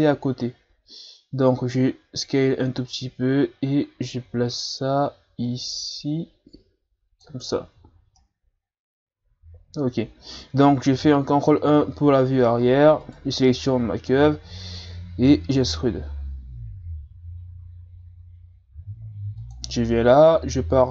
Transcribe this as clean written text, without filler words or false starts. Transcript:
à côté. Donc je scale un tout petit peu et je place ça ici comme ça. Ok, donc je fais un CTRL 1 pour la vue arrière, je sélectionne ma curve et j'extrude. Je vais là, je pars